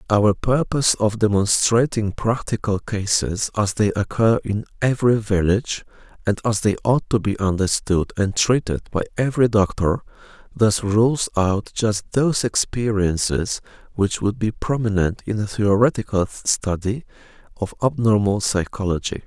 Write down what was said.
Our purpose of demonstrating practical cases as they occur in every village and as they ought to be understood and treated by every doctor thus rules out just those experiences which would be prominent in a theoretical study of abnormal psychology.